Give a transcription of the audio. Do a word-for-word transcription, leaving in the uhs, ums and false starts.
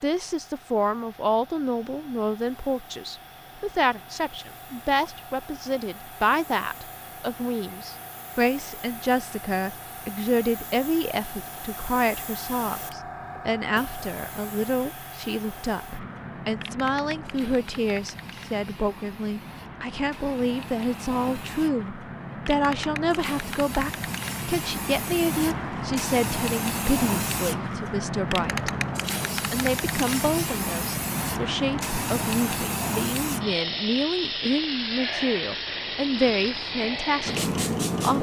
This is the form of all the noble northern porches, without exception, best represented by that of Weems. Grace and Jessica exerted every effort to quiet her sobs, and after a little she looked up, and smiling through her tears, said brokenly, "I can't believe that it's all true, that I shall never have to go back. Can she get me again?" she said, turning piteously to Mister Bright. And they become bow windows, the shape of roofing being then nearly immaterial and very fantastic,